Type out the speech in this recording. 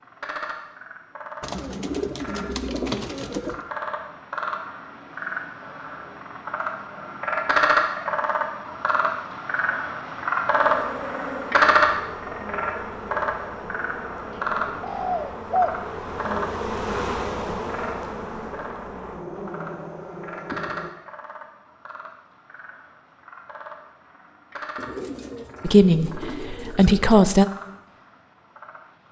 Beginning, and he cast out